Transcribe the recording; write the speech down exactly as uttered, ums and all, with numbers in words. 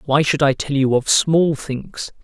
Why should I tell you of small things?